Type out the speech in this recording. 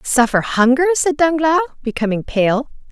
Suffer hunger, said Danglars, becoming pale.